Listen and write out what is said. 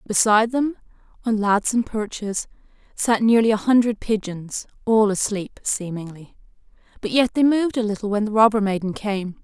Beside them, on laths and perches, sat nearly 100 pigeons, all asleep, seemingly. But yet they moved a little when the robber maiden came,